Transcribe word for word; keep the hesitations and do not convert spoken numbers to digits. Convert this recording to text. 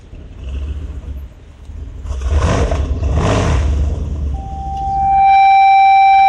(no speech)